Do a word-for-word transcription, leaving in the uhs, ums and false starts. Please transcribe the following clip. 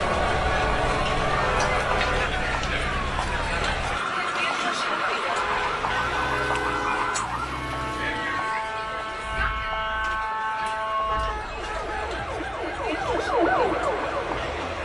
(no speech)